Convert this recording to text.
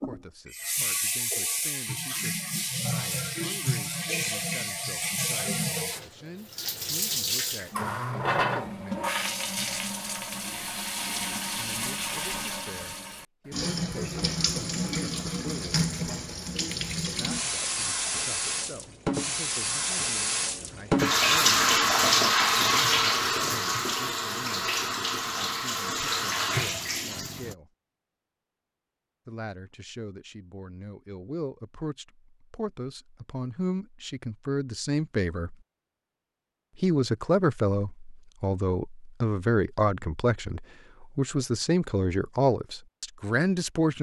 Porthos's heart began to expand as he said, "I am hungry," and he sat himself beside the fish. And when he looked at him, in the midst of his despair, he had looked at him itself, because they had my hand, and I had scale. The latter, to show that she bore no ill will, approached Porthos, upon whom she conferred the same favor. He was a clever fellow, although of a very odd complexion, which was the same color as your olives. Grandest portion